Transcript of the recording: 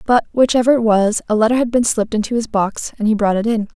But whichever it was, a letter had been slipped into his box, and he brought it in.